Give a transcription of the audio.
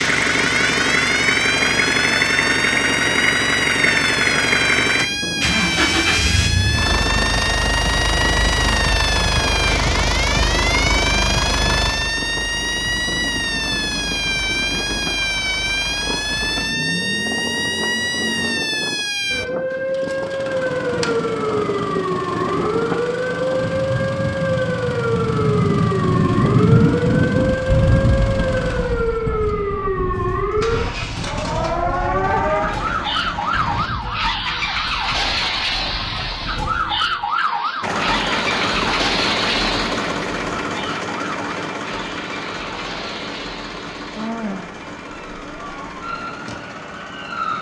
(no speech)